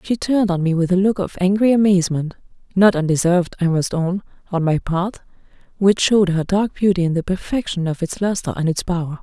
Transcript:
She turned on me with a look of angry amazement, not undeserved, I must own, on my part, which showed her dark beauty in the perfection of its luster and its power.